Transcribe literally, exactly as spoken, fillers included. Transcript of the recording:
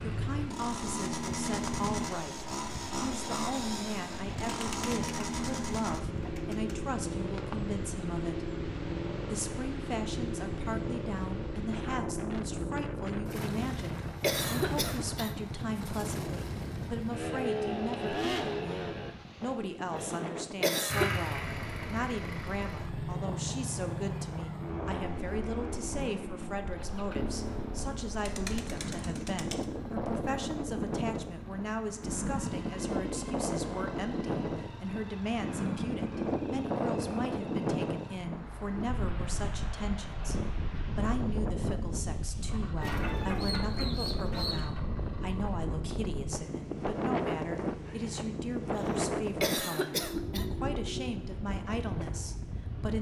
Your kind offices will set all right. He is the only man I ever did I could love, and I trust you will convince him of it. The spring fashions are partly down, and the hats the most frightful you can imagine. I hope you spent your time pleasantly, but I'm afraid you never did. Nobody else understands so well, not even Grandma, although she's so good to me. I have very little to say for Frederick's motives, such as I believe them to have been. Her professions of attachment were now as disgusting as her excuses were empty, and her demands impudent. Many girls might have been taken in, for never were such attentions. But I knew the fickle sex too well. I wear nothing but purple now. I know I look hideous in it, but no matter. It is your dear brother's favorite color. I'm quite ashamed of my idleness.